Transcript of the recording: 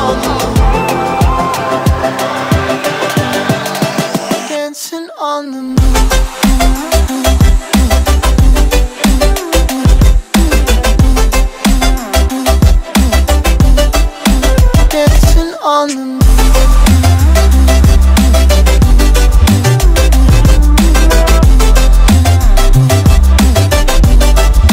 Dancing on the moon. On the moon.